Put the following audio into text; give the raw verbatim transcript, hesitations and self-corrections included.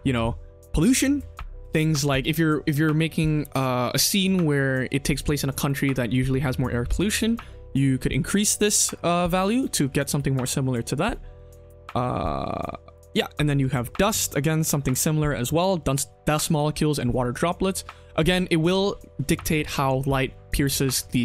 you know, pollution. Things like if you're if you're making uh, a scene where it takes place in a country that usually has more air pollution, you could increase this uh, value to get something more similar to that. Uh, yeah, and then you have dust, again, something similar as well. Dust, dust molecules and water droplets. Again, it will dictate how light pierces the